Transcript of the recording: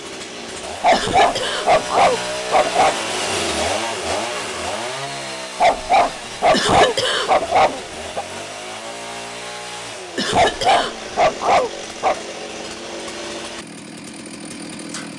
(no speech)